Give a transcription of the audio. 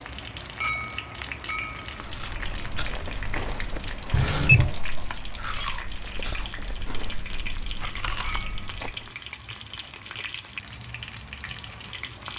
(no speech)